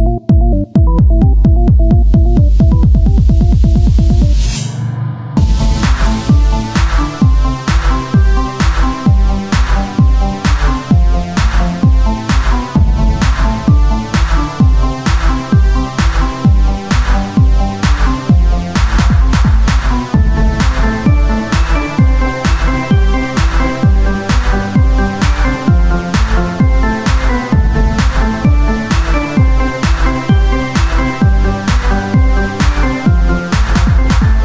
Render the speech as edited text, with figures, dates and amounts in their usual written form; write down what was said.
(no speech)